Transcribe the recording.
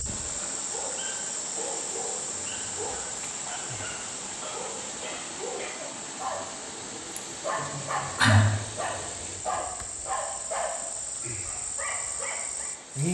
(no speech)